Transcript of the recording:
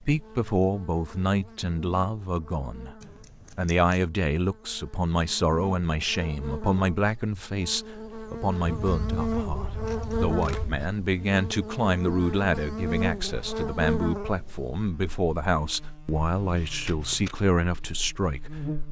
Speak before both night and love are gone, and the eye of day looks upon my sorrow and my shame, upon my blackened face, upon my burnt-up heart. The white man began to climb the rude ladder giving access to the bamboo platform before the house, while I shall see clear enough to strike.